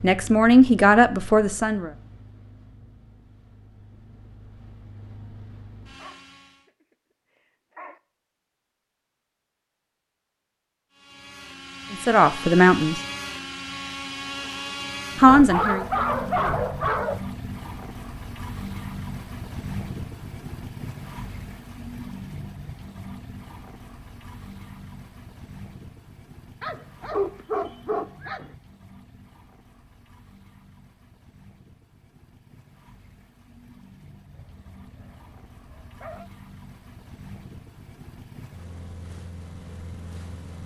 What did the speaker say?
Next morning he got up before the sun rose. And set off for the mountains. Hans and Harry